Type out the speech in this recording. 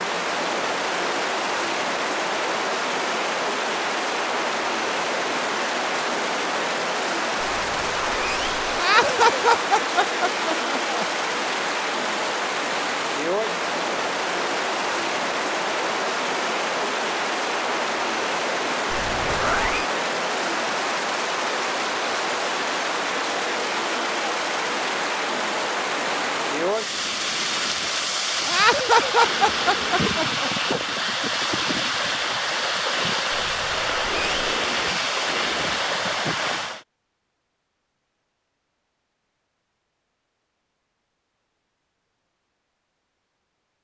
(no speech)